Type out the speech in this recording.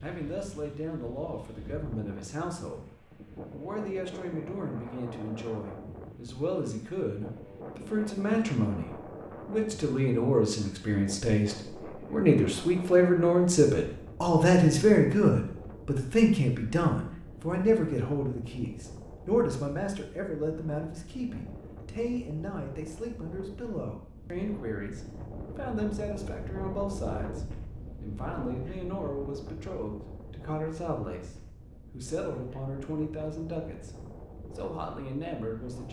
having thus laid down the law for the government of his household, worthy Esdras Madurin began to enjoy, as well as he could, the fruits of matrimony, which to Leonora's inexperienced taste were neither sweet-flavored nor insipid. All that is very good, but the thing can't be done, for I never get hold of the keys, nor does my master ever let them out of his keeping. Day and night they sleep under his pillow. Inquiries found them satisfactory on both sides, and finally Leonora was betrothed to Carrizales, who settled upon her 20,000 ducats. So hotly enamored was the